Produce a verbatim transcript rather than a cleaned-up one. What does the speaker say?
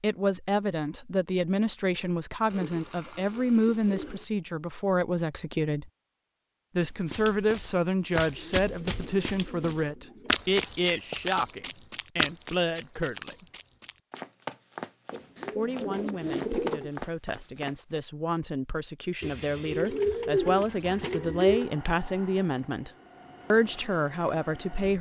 It was evident that the administration was cognizant of every move in this procedure before it was executed. This conservative Southern judge said of the petition for the writ, "It is shocking and blood-curdling." Forty-one women picketed in protest against this wanton persecution of their leader, as well as against the delay in passing the amendment. Urged her, however, to pay